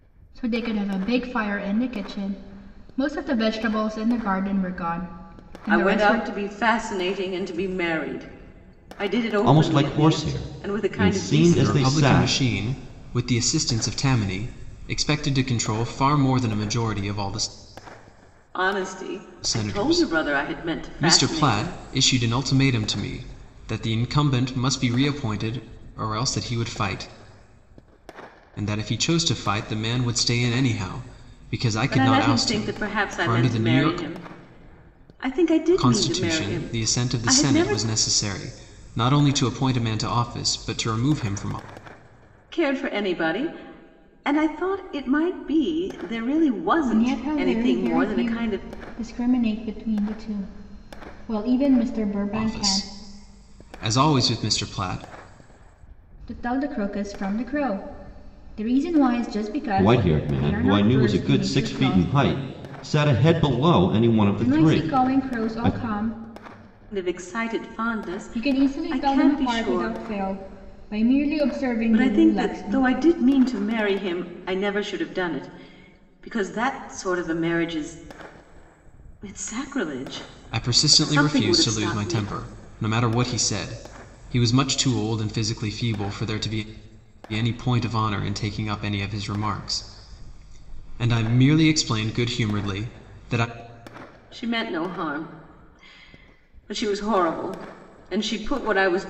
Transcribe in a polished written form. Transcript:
so they could have a big fire in the kitchen. Most of the vegetables in the garden were gone. I went out to be fascinating and to be married. I did it almost like horsehair, and with a kind of the Republican machine, with the assistance of Tammany, expected to control far more than a majority of all the honesty. Senators. I told your brother I had meant to Mr. Platt issued an ultimatum to me that the incumbent must be reappointed or else that he would fight. And that if he chose to fight, the man would stay in anyhow, because I could not oust him. That perhaps I meant to marry him. I think I did Constitution, the assent of the Senate was necessary, not only to appoint a man to office, but to remove him from office. Cared for anybody, and I thought it might be there really wasn't anything more than a kind of discriminate between the two. Well, even Mr. Burbank can. As always with Mr. Platt. To tell the crocus from the crow. The reason why is just because white-haired man, who I knew was a good 6 feet in height, sat a head below any one of the three. Calling crows all calm. Of excited fondness, you can easily tell them apart without fail by merely observing. But I think that though I did mean to marry him, I never should have done it, because that sort of a marriage it's sacrilege. I persistently refused to lose my temper, no matter what he said. He was much too old and physically feeble for there to be any point of honor in taking up any of his remarks. And I merely explained good-humoredly that She meant no harm. But she was horrible, and she put what I was